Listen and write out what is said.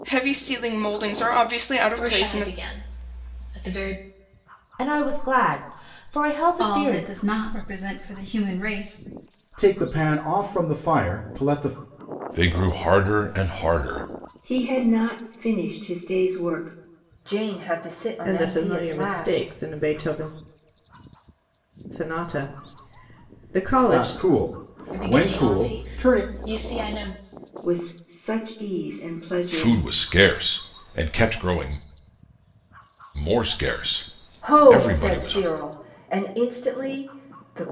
Heavy ceiling moldings are obviously out of place in again. At the very... And I was glad, for I held a fear it does not represent for the human race. Take the pan off from the fire to let the... They grew harder and harder. He had not finished his day's work. Jane had to sit on and the familiar mistakes in a Beethoven sonata. The college... cool. When cool, turn it... You see, I know. With such ease and pleasure... Food was scarce, and kept growing more scarce. Ho, said Cyril, and instantly